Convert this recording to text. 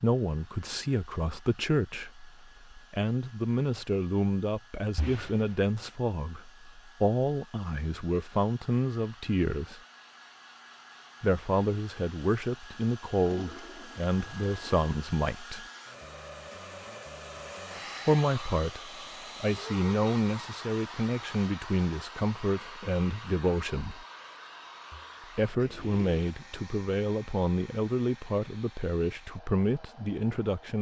No one could see across the church, and the minister loomed up as if in a dense fog. All eyes were fountains of tears. Their fathers had worshipped in the cold, and their sons might. For my part, I see no necessary connection between discomfort and devotion. Efforts were made to prevail upon the elderly part of the parish to permit the introduction